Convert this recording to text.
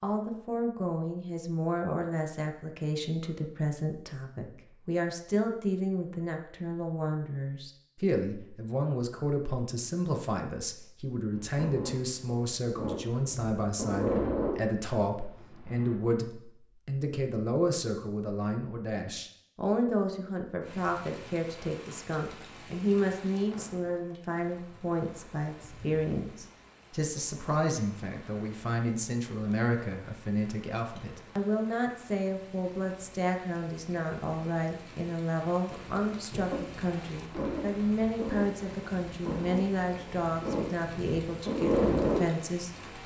All the foregoing has more or less application to the present topic. We are still dealing with the nocturnal wanderers. Clearly, if one was called upon to simplify this, he would retain the two small circles joined side by side at the top, and would indicate the lower circle with a line or dash. Only those who hunt for profit care to take the skunk, and he must needs learn the finer points by experience. It is a surprising fact that we find in Central America a phonetic alphabet. I will not say a full-blood staghound is not all right in a level, unobstructed country, but in many parts of the country, many large dogs would not be able to get through the fences